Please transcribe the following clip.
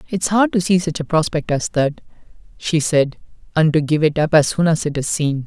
"It's hard to see such a prospect as that," she said, "and to give it up as soon as it is seen."